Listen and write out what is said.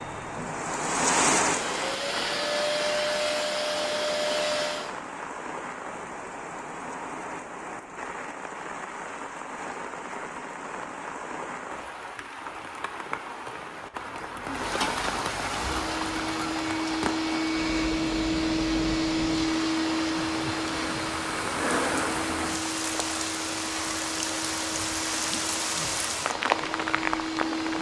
(no speech)